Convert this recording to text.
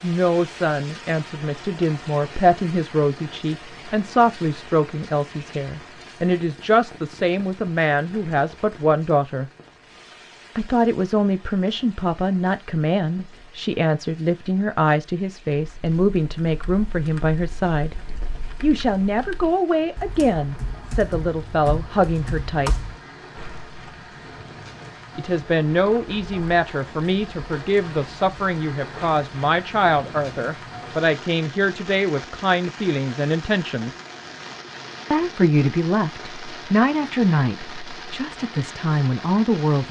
"No, son," answered Mr. Dinsmore, patting his rosy cheek and softly stroking Elsie's hair, "and it is just the same with a man who has but one daughter." "I thought it was only permission, Papa, not command," she answered, lifting her eyes to his face and moving to make room for him by her side. "You shall never go away again," said the little fellow, hugging her tight. "It has been no easy matter for me to forgive the suffering you have caused my child, Arthur, but I came here today with kind feelings and intentions." "Bad for you to be left, night after night, just at this time when all the world